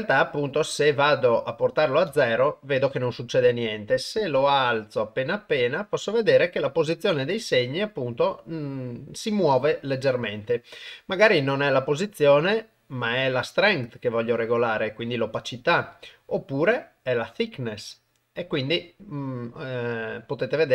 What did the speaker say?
appunto se vado a portarlo a 0 vedo che non succede niente. Se lo alzo appena appena posso vedere che la posizione dei segni appunto si muove leggermente. Magari non è la posizione ma è la strength che voglio regolare, quindi l'opacità, oppure è la thickness, e quindi potete vedere